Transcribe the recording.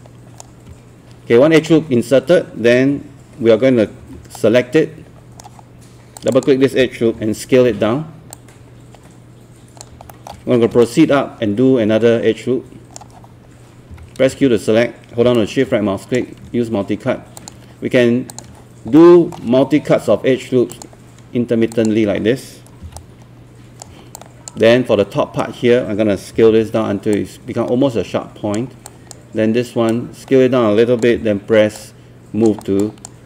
Okay, one edge loop inserted, then we are going to select it, double click this edge loop and scale it down. We're going to proceed up and do another edge loop. Press Q to select, hold on to shift right mouse click, use multi-cut. We can do multi-cuts of edge loops intermittently like this. Then for the top part here, I'm going to scale this down until it's become almost a sharp point. Then this one, scale it down a little bit, then press move to